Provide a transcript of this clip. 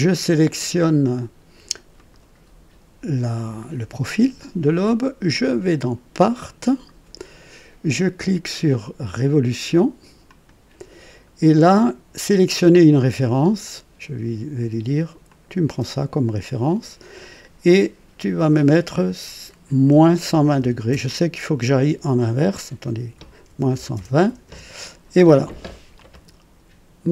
Je sélectionne le profil de l'aube, je vais dans Part, je clique sur Révolution, et là, sélectionner une référence, je vais lui dire, tu me prends ça comme référence, et tu vas me mettre moins 120 degrés. Je sais qu'il faut que j'aille en inverse, attendez, moins 120, et voilà.